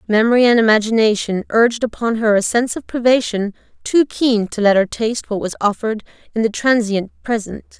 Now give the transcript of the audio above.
Memory and imagination urged upon her a sense of privation too keen to let her taste what was offered in the transient present.